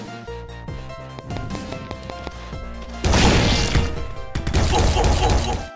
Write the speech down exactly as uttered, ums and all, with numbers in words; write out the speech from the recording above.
(no speech)